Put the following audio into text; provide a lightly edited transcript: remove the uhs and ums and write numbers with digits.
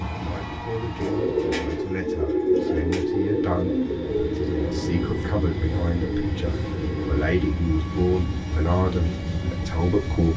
Right before the door, he wrote a letter, saying what he had done to the secret cupboard behind the picture of a lady who was born an Arden at Talbot Court